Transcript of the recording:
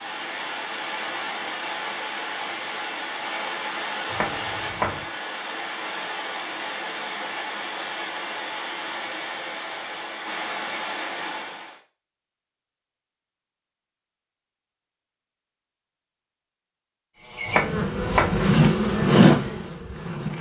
(no speech)